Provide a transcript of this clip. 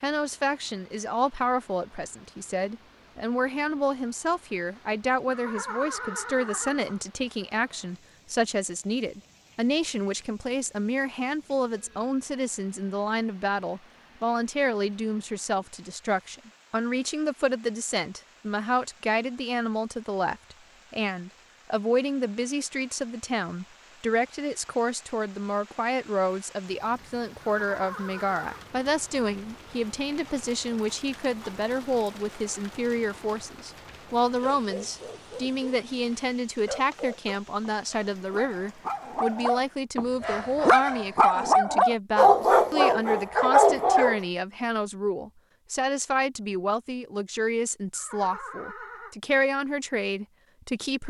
"Hanno's faction is all-powerful at present," he said, "and were Hannibal himself here, I doubt whether his voice could stir the Senate into taking action such as is needed. A nation which can place a mere handful of its own citizens in the line of battle voluntarily dooms herself to destruction." On reaching the foot of the descent, Mahaut guided the animal to the left, and, avoiding the busy streets of the town, directed its course toward the more quiet roads of the opulent quarter of Megara. By thus doing, he obtained a position which he could the better hold with his inferior forces, while the Romans, deeming that he intended to attack their camp on that side of the river, would be likely to move their whole army across and to give battle, under the constant tyranny of Hanno's rule, satisfied to be wealthy, luxurious, and slothful, to carry on her trade, to keep her